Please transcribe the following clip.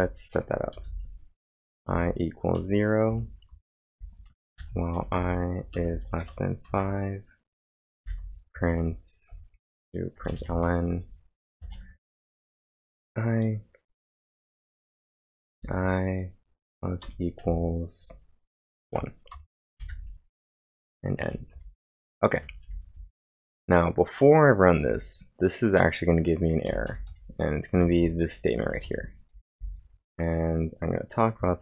Let's set that up. I equals 0, while I is less than 5. Print ln I plus equals 1 and end. Okay. Now before I run this is actually going to give me an error, and it's going to be this statement right here. And I'm going to talk about